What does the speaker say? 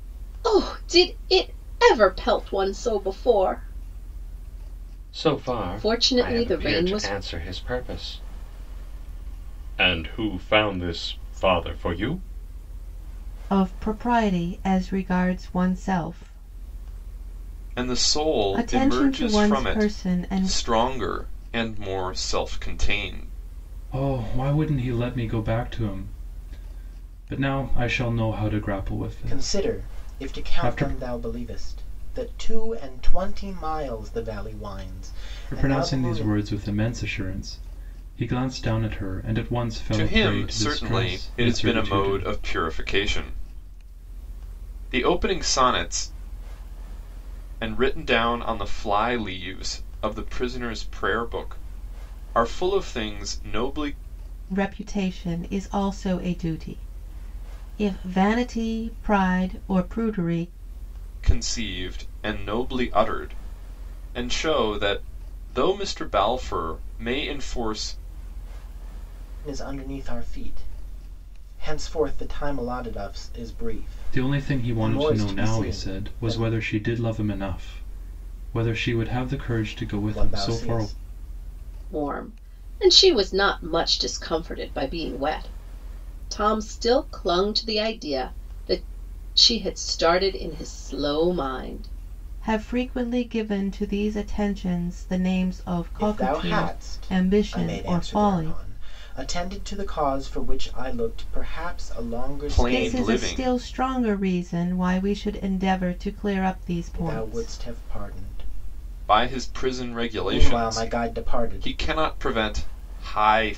Oh, did it ever pelt one so before? So far, fortunately, the rain was to answer his purpose. And who found this father for you? Of propriety as regards oneself. And the soul emerges from it person and stronger and more self-contained. Oh, why wouldn't he let me go back to him? But now I shall know how to grapple with it. Consider, if to count them thou believest, that 22 miles the valley winds. For pronouncing these words with immense assurance, he glanced down at her and at once fell a prey to him, certainly, it has been a mode of purification. The opening sonnets, and written down on the fly leaves of the prisoner's prayer book, are full of things nobly. Reputation is also a duty. If vanity, pride, or prudery conceived and nobly uttered, and show that though Mr. Balfour may enforce is underneath our feet, henceforth the time allotted us is brief. The only thing he wanted to know now, he said, was whether she did love him enough, whether she would have the courage to go with him so far. Warm, and she was not much discomforted by being wet. Tom still clung to the idea that she had started in his slow mind. Have frequently given to these attentions the names of coquetry, ambition, or folly. Attended to the cause for which I looked perhaps a longer This is a still stronger reason why we should endeavor to clear up these points. Thou wouldst have pardoned. By his prison regulations, meanwhile my guide departed. He cannot prevent high